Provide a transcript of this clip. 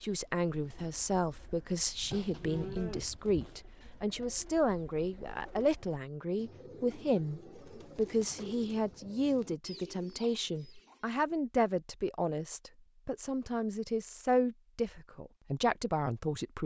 She was angry with herself because she had been indiscreet, and she was still angry, a little angry, with him, because he had yielded to the temptation. I have endeavoured to be honest, but sometimes it is so difficult. And Jack De Baron thought it